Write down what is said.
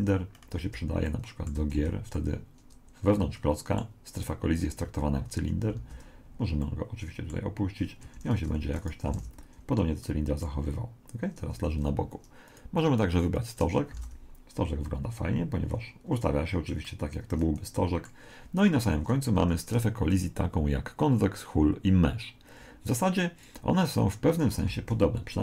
To się przydaje na przykład do gier, wtedy wewnątrz klocka strefa kolizji jest traktowana jak cylinder. Możemy go oczywiście tutaj opuścić i on się będzie jakoś tam podobnie do cylindra zachowywał. Ok? Teraz leży na boku. Możemy także wybrać stożek. Stożek wygląda fajnie, ponieważ ustawia się oczywiście tak, jak to byłby stożek. No i na samym końcu mamy strefę kolizji taką jak convex, hull i mesh. W zasadzie one są w pewnym sensie podobne, przynajmniej